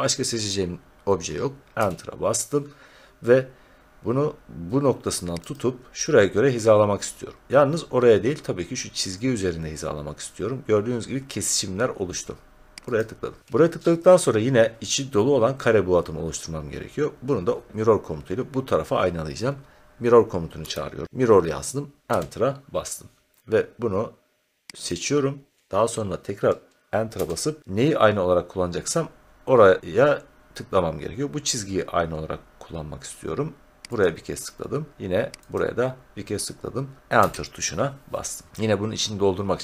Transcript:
Başka seçeceğim obje yok. Enter'a bastım ve bunu bu noktasından tutup şuraya göre hizalamak istiyorum. Yalnız oraya değil, tabii ki şu çizgi üzerinde hizalamak istiyorum. Gördüğünüz gibi kesişimler oluştu. Buraya tıkladım. Buraya tıkladıktan sonra yine içi dolu olan kare buğatımı oluşturmam gerekiyor. Bunu da mirror komutuyla bu tarafa aynalayacağım. Mirror komutunu çağırıyorum. Mirror yazdım. Enter'a bastım. Ve bunu seçiyorum. Daha sonra tekrar Enter'a basıp neyi aynı olarak kullanacaksam oraya tıklamam gerekiyor. Bu çizgiyi aynı olarak kullanmak istiyorum. Buraya bir kez tıkladım. Yine buraya da bir kez tıkladım. Enter tuşuna bastım. Yine bunun içini doldurmak için